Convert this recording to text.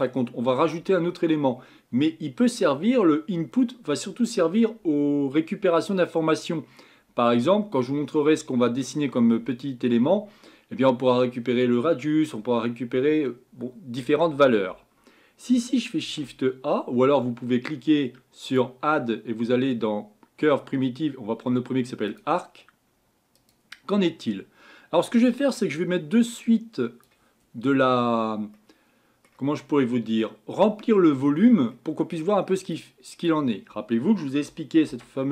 on va rajouter un autre élément. Mais il peut servir, le input va surtout servir aux récupérations d'informations. Par exemple, quand je vous montrerai ce qu'on va dessiner comme petit élément, eh bien on pourra récupérer le radius, on pourra récupérer différentes valeurs. Si ici je fais Shift A, ou alors vous pouvez cliquer sur Add et vous allez dans Curve Primitive, on va prendre le premier qui s'appelle Arc. Qu'en est-il? Alors ce que je vais faire, c'est que je vais mettre de suite de la... Comment je pourrais vous dire? Remplir le volume pour qu'on puisse voir un peu ce qu'il en est. Rappelez-vous que je vous ai expliqué cette fameuse